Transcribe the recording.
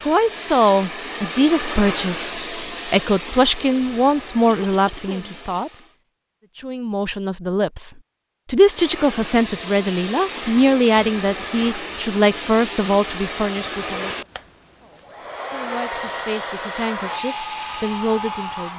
Quite so, a deed of purchase, echoed Plushkin, once more relapsing into thought, the chewing motion of the lips. To this Chichikov assented readily enough, merely adding that he should like first of all to be furnished with a little. He wiped his face with his handkerchief, then rolled it into a